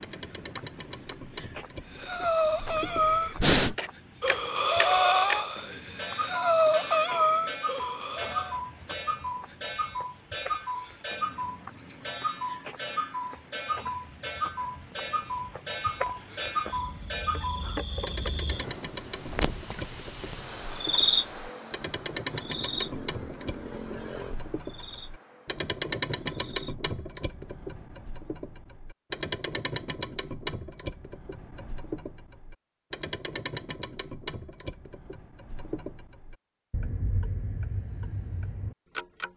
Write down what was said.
(no speech)